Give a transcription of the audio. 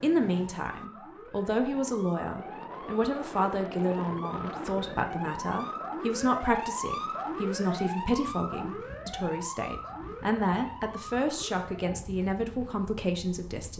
In the meantime, although he was a lawyer, and whatever Father Gillenormand thought about the matter, he was not practising, he was not even pettifogging the Tory state, and that, at the first shock against the inevitable complications of destiny,